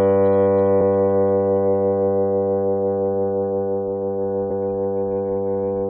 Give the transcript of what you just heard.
(no speech)